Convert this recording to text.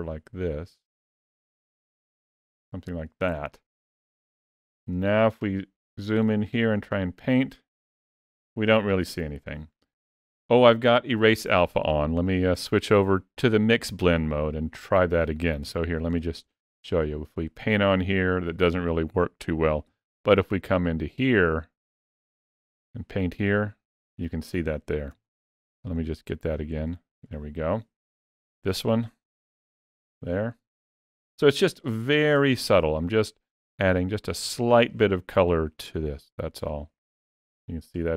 like this. Something like that. Now if we zoom in here and try and paint, we don't really see anything. Oh, I've got Erase Alpha on. Let me switch over to the Mix Blend mode and try that again. So here, let me just show you. If we paint on here, that doesn't really work too well. But if we come into here and paint here, you can see that there. Let me just get that again. There we go. This one, there. So it's just very subtle. I'm just adding just a slight bit of color to this. That's all. You can see that